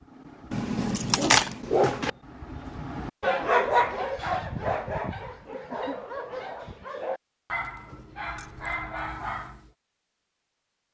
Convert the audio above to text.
(no speech)